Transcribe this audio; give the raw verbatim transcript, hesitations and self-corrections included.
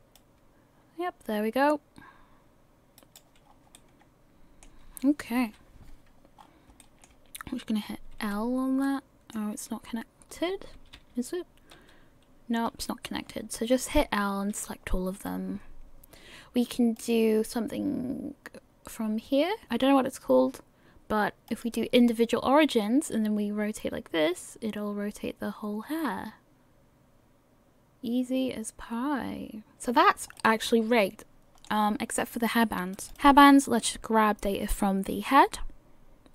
Yep, there we go. Okay. I'm just gonna hit L on that. Oh, it's not connected, is it? Nope, it's not connected. So just hit L and select all of them. We can do something from here. I don't know what it's called, but if we do individual origins and then we rotate like this, it'll rotate the whole hair. Easy as pie. So that's actually rigged, um, except for the hairbands. Hairbands, let's just grab data from the head.